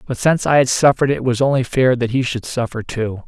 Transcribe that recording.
but since I had suffered it was only fair that he should suffer too.